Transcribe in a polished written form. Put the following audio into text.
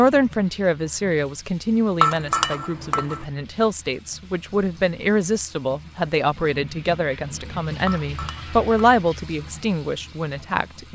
The northern frontier of Assyria was continually menaced by groups of independent hill states, which would have been irresistible had they operated together against a common enemy, but were liable to be extinguished when attacked